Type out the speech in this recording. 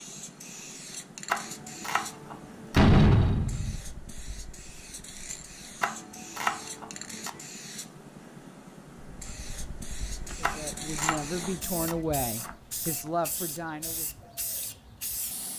Would never be torn away. His love for Dinah was